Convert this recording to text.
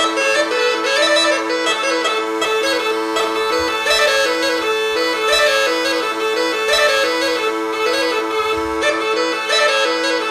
(no speech)